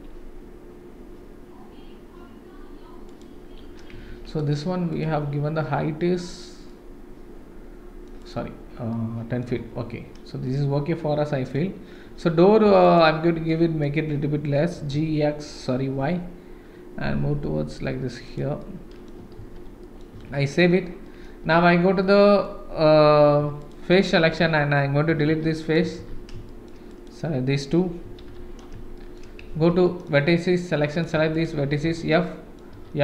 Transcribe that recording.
So this one we have given the height is 10 feet. Okay, so this is okay for us, I feel. So door I'm going to make it a little bit less, y, and move towards like this here. I save it. Now I go to the face selection and I'm going to delete this face, these two. Go to vertices selection, select these vertices, F